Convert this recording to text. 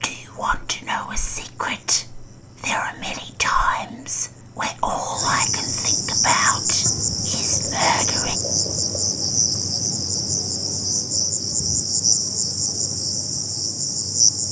Do you want to know a secret? There are many times where all I can think about is murdering.